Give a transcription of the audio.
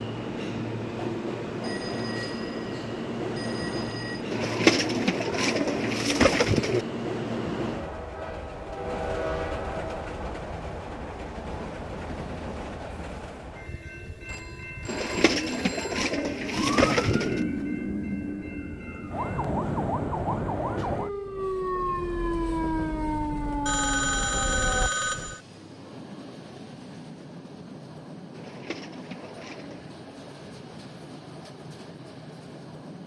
(no speech)